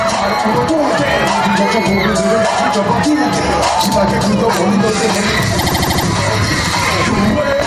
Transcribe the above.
(no speech)